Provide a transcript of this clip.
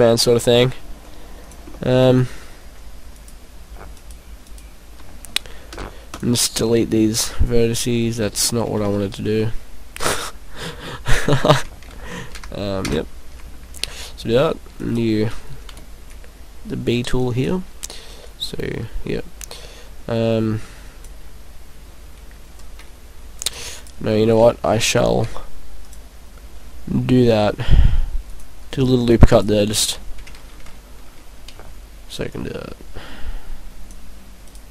man sort of thing. Just delete these vertices. That's not what I wanted to do. Yep. So do that. New the B tool here. So yeah. No, you know what? I shall do that. Do a little loop cut there, just so I can do that.